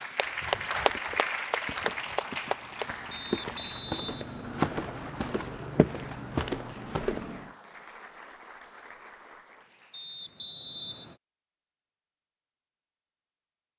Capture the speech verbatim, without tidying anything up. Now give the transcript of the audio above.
(no speech)